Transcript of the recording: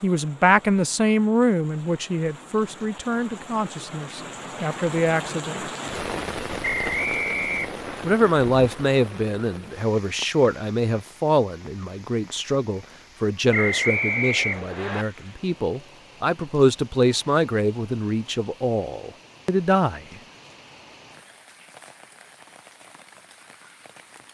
He was back in the same room in which he had first returned to consciousness after the accident. Whatever my life may have been, and however short I may have fallen in my great struggle for a generous recognition by the American people, I propose to place my grave within reach of all. To die.